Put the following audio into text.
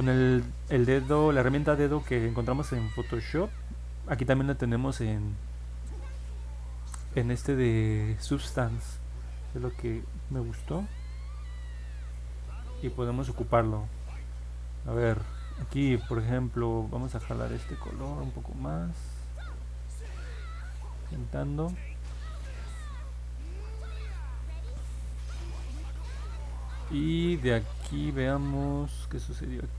el dedo, la herramienta dedo que encontramos en Photoshop. Aquí también la tenemos en este de Substance, es lo que me gustó, y podemos ocuparlo. A ver, aquí por ejemplo vamos a jalar este color un poco más, pintando. Y de aquí veamos qué sucedió aquí.